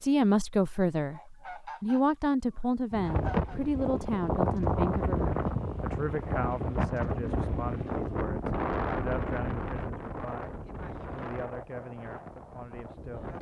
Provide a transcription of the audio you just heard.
Tia must go further. He walked on to Pont-Aven, a pretty little town built on the bank of a river. A terrific howl from the savages responded to these words, without drowning the prisoner's reply, and the other governing her with a quantity of stones.